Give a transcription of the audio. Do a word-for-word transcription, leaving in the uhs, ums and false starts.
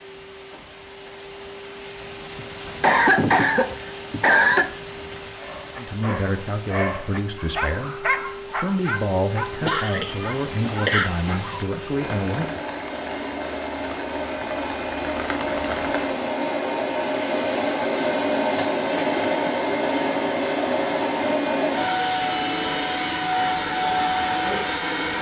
No better calculated to produce despair? Hermes' ball had cut out the lower angle of the diamond directly on the right.